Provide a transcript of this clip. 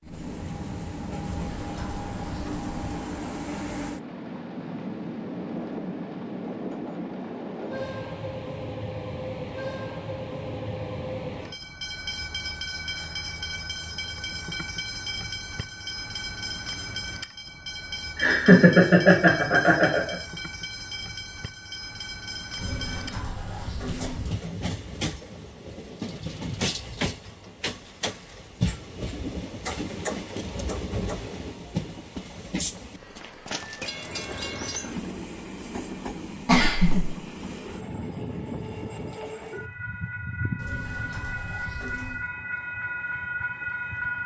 (no speech)